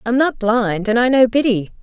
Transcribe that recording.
I'm not blind, and I know Biddy.